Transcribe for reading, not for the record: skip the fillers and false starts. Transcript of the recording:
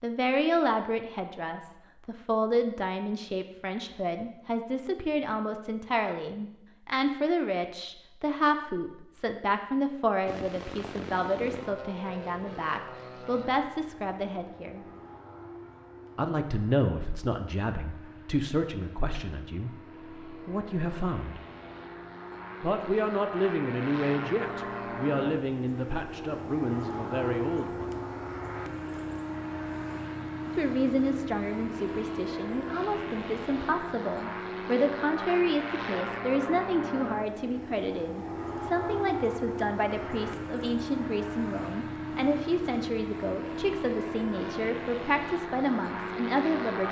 The very elaborate headdress, the folded, diamond shaped French hood, has disappeared almost entirely, and for the rich, the half hoop, slit back from the forehead with a piece of velvet or silk to hang down the back, will best describe the headgear. I'd like to know, if it's not jabbing, too searching a question at you, what you have found. But we are not living in a new age yet. We are living in the patched-up ruins of a very old one. For reason is stronger than superstition, we almost think this impossible. Where the contrary is the case, there is nothing too hard to be credited. Something like this was done by the priests of ancient Greece and Rome, and a few centuries ago, tricks of the same nature were practiced by the monks and other libertines.